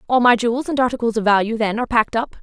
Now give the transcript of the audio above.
All my jewels and articles of value, then, are packed up?